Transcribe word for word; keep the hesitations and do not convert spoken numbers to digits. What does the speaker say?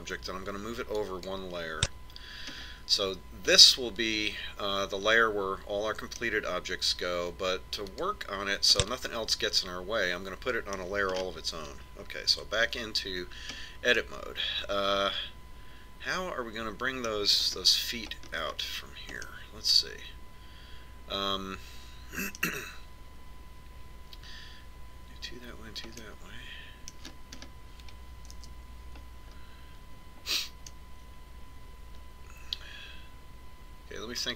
object, and I'm going to move it over one layer. So this will be uh, the layer where all our completed objects go, but to work on it so nothing else gets in our way, I'm going to put it on a layer all of its own. Okay, so back into edit mode. Uh, how are we going to bring those those feet out from here? Let's see. Um, two that way, two that way. Okay, let me think